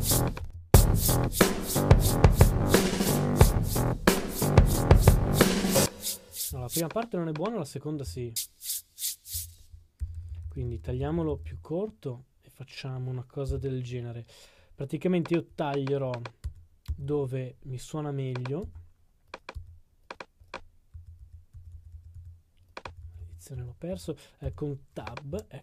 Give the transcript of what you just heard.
No, la prima parte non è buona, la seconda sì. Quindi tagliamolo più corto e facciamo una cosa del genere. Praticamente io taglierò dove mi suona meglio. L'ho perso con tab,